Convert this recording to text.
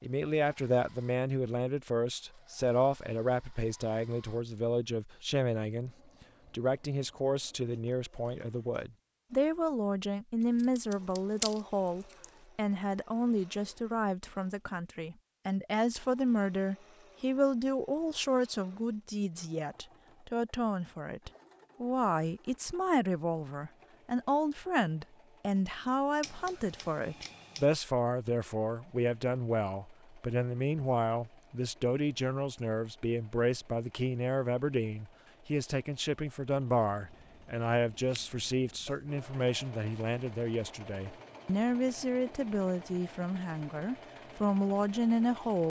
Immediately after that the man who had landed first set off at a rapid pace diagonally towards the village of Scheveningen, directing his course to the nearest point of the wood. They were lodging in a miserable little hole, and had only just arrived from the country. And as for the murder, he will do all sorts of good deeds yet, to atone for it. Why, it's my revolver, an old friend, and how I've hunted for it. Thus far, therefore, we have done well, but in the meanwhile, this doughty general's nerves being braced by the keen air of Aberdeen, he has taken shipping for Dunbar, and I have just received certain information that he landed there yesterday. Nervous irritability from hunger, from lodging in a hole,